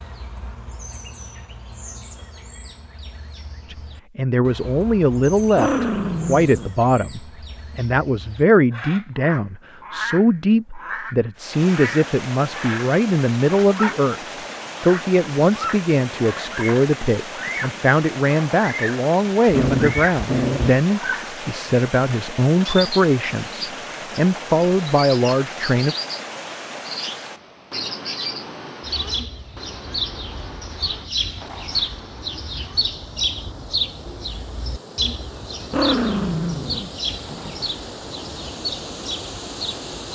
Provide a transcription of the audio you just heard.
And there was only a little left, quite at the bottom, and that was very deep down, so deep that it seemed as if it must be right in the middle of the earth. Koki at once began to explore the pit, and found it ran back a long way underground. Then he set about his own preparations, and followed by a large train of